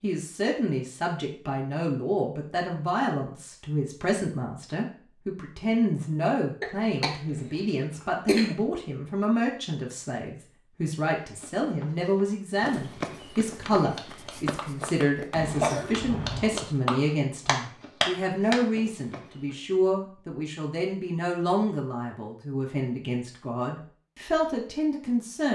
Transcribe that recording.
He is certainly subject by no law but that of violence to his present master, who pretends no claim to his obedience but that he bought him from a merchant of slaves, whose right to sell him never was examined. His colour is considered as a sufficient testimony against him. We have no reason to be sure that we shall then be no longer liable to offend against God. Felt a tender concern